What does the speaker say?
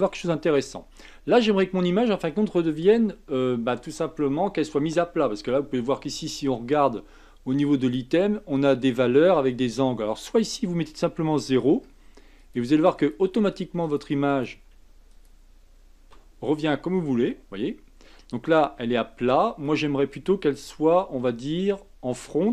voir quelque chose d'intéressant. Là, j'aimerais que mon image, en fin de compte, redevienne tout simplement qu'elle soit mise à plat. Parce que là, vous pouvez voir qu'ici, si on regarde au niveau de l'item, on a des valeurs avec des angles. Alors, soit ici, vous mettez simplement 0. Et vous allez voir que automatiquement, votre image revient comme vous voulez. Voyez. Donc là, elle est à plat. Moi, j'aimerais plutôt qu'elle soit, on va dire, en front.